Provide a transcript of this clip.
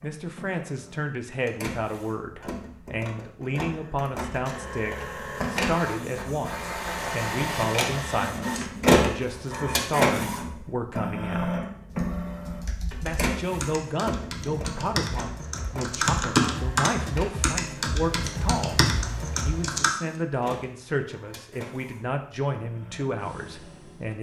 Mr. Francis turned his head without a word, and, leaning upon a stout stick, started at once, and we followed in silence, just as the stars were coming out. Master Joe, no gun, no powder pump, no chopper, no knife, no fight, works at all. He was to send the dog in search of us if we did not join him in 2 hours.